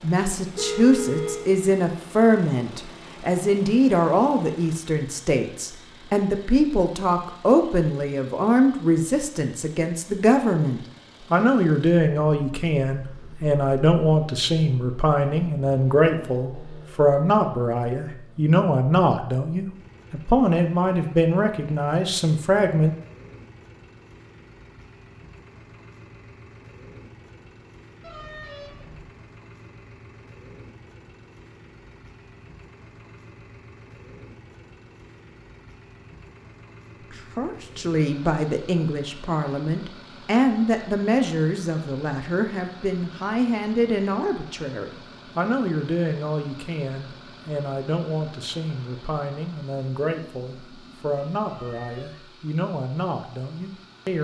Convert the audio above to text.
Massachusetts is in a ferment, as indeed are all the eastern states, and the people talk openly of armed resistance against the government. I know you're doing all you can, and I don't want to seem repining and ungrateful, for I'm not, Beriah. You know I'm not, don't you? Upon it might have been recognized some fragment. Partially by the English Parliament, and that the measures of the latter have been high-handed and arbitrary. I know you're doing all you can, and I don't want to seem repining and ungrateful, for I'm not, Beriah. You know I'm not, don't you?